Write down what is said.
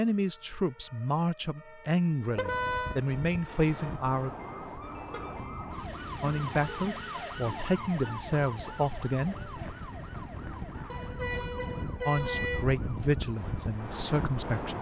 Enemy's troops march up angrily, then remain facing our running battle while taking themselves off again. On great vigilance and circumspection.